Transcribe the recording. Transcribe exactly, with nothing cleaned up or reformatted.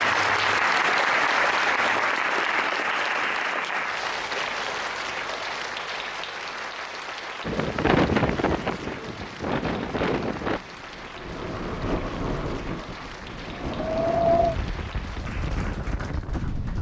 (no speech)